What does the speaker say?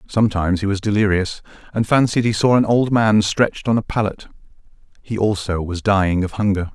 Sometimes he was delirious and fancied he saw an old man stretched on a pallet. He also was dying of hunger.